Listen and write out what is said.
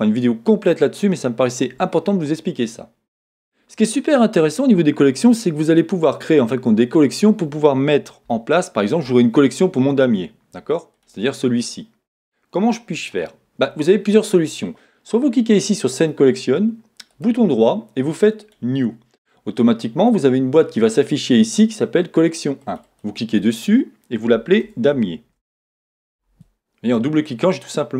fera une vidéo complète là-dessus, mais ça me paraissait important de vous expliquer ça. Ce qui est super intéressant au niveau des collections, c'est que vous allez pouvoir créer en fait des collections pour pouvoir mettre en place, par exemple, j'aurai une collection pour mon damier, d'accord? C'est-à-dire celui-ci. Comment puis-je faire? Vous avez plusieurs solutions. Soit vous cliquez ici sur Scène Collection, bouton droit, et vous faites New. Automatiquement, vous avez une boîte qui va s'afficher ici qui s'appelle Collection 1. Vous cliquez dessus et vous l'appelez damier. Et en double-cliquant, j'ai tout simplement